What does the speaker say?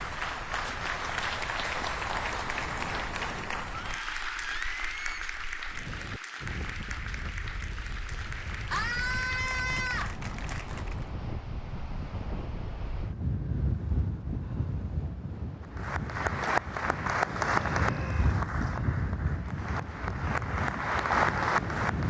(no speech)